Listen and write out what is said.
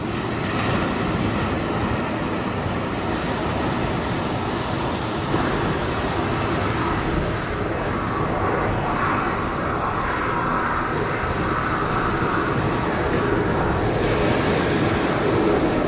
(no speech)